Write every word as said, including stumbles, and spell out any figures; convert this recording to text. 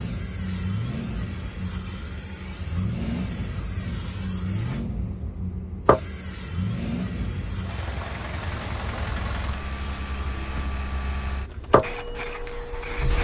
(no speech)